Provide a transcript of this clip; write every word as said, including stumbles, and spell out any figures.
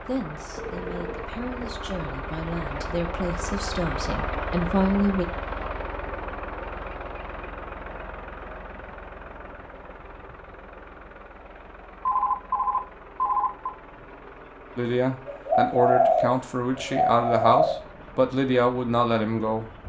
Thence they made the perilous journey by land to their place of starting, and finally reached. Lydia and ordered Count Ferrucci out of the house, but Lydia would not let him go.